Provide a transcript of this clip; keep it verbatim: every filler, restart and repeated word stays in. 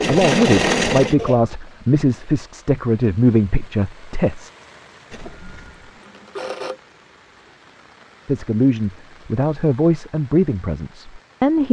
Along with it might be classed Missus Fisk's decorative moving picture Tess. Fisk illusion without her voice and breathing presence. And